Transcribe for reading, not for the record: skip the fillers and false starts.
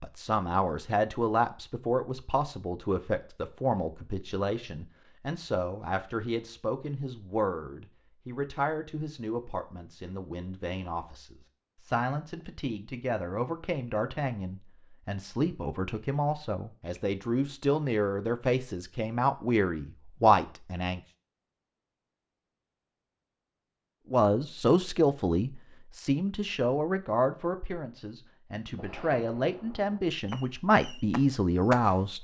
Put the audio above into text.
but some hours had to elapse before it was possible to effect the formal capitulation, and so, after he had spoken his word, he retired to his new apartments in the Wind Vane offices. Silence and fatigue together overcame D'Artagnan, and sleep overtook him also. As they drew still nearer, their faces came out weary, white, and anxious. Was so skillfully seemed to show a regard for appearances and to betray a latent ambition which might be easily aroused.